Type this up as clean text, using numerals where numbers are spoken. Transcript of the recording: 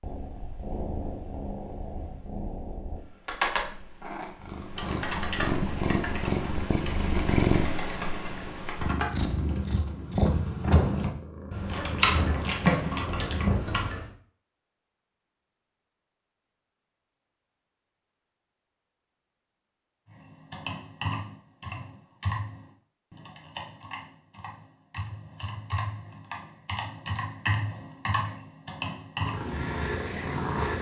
(no speech)